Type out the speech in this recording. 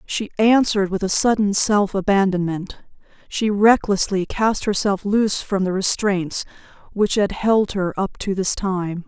She answered with a sudden self-abandonment. She recklessly cast herself loose from the restraints which had held her up to this time.